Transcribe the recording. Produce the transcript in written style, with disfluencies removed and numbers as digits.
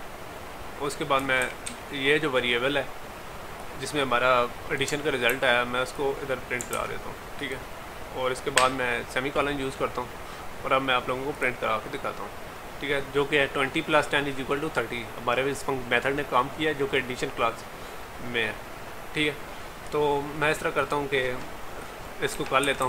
उसके बाद मैं ये जो वेरिएबल है जिसमें हमारा एडिशन का रिज़ल्ट आया मैं उसको इधर प्रिंट करा देता हूँ, ठीक है। और इसके बाद मैं सेमीकोलन यूज़ करता हूँ और अब मैं आप लोगों को प्रिंट करा के दिखाता हूँ, ठीक है। जो कि है 20 + 10 = 30 हमारे इस मेथड ने काम किया जो कि एडिशन क्लास में है, ठीक है। तो मैं इस तरह करता हूँ कि इसको कर लेता हूँ